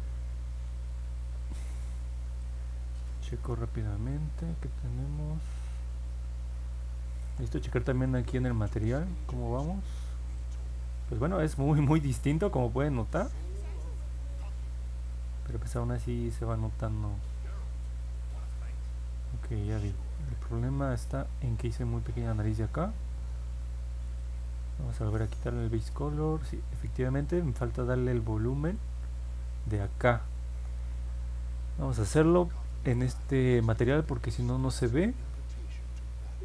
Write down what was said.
Checo rápidamente que tenemos. Necesito checar también aquí en el material cómo vamos. Pues bueno, es muy distinto, como pueden notar, pero pues aún así se va notando. Ok, ya vi. El problema está en que hice muy pequeña nariz de acá. Vamos a volver a quitarle el base color. Sí, efectivamente me falta darle el volumen de acá. Vamos a hacerlo en este material porque si no, no se ve.